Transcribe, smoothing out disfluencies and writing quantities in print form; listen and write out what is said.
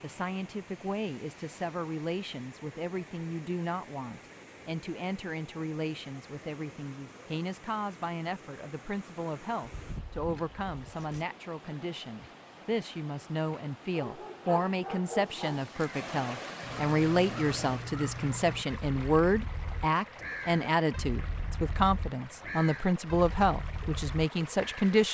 The scientific way is to sever relations with everything you do not want, and to enter into relations with everything you want. Pain is caused by an effort of the principle of health to overcome some unnatural condition. This you must know and feel. Form a conception of perfect health, and relate yourself to this conception in word, act, and attitude with confidence on the principle of health, which is making such conditions